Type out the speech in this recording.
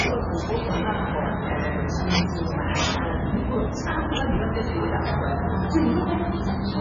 (no speech)